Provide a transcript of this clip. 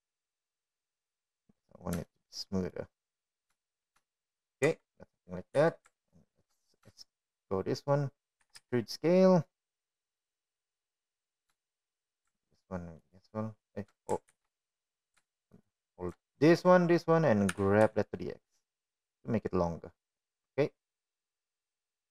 I want it to be smoother. Okay, something like that. Let's go this one. Extrude scale. This one, this one. Oh. Hold this one, and grab that to the X to make it longer. Okay.